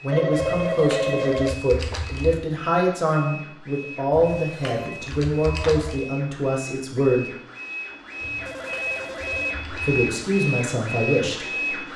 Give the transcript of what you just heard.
When it was come close to the bridge's foot, it lifted high its arm with all the head to bring more closely unto us its word. For to excuse myself I wished,